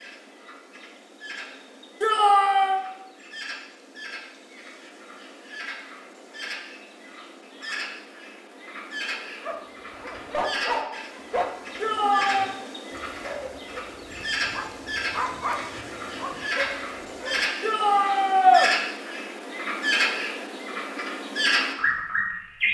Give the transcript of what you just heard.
(no speech)